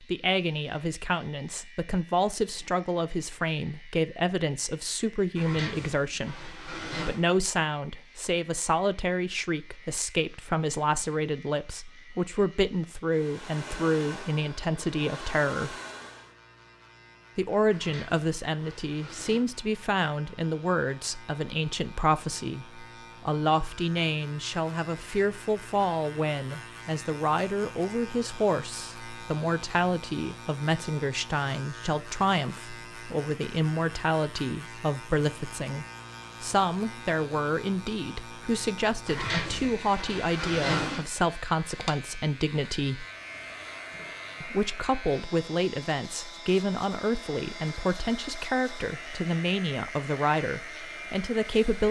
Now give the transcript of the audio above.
The agony of his countenance, the convulsive struggle of his frame, gave evidence of superhuman exertion. But no sound, save a solitary shriek, escaped from his lacerated lips, which were bitten through and through in the intensity of terror. The origin of this enmity seems to be found in the words of an ancient prophecy. A lofty name shall have a fearful fall when, as the rider over his horse, the mortality of Metzengerstein shall triumph over the immortality of Berlifitzing. Some there were, indeed, who suggested a too haughty idea of self-consequence and dignity, which, coupled with late events, gave an unearthly and portentous character to the mania of the rider, and to the capability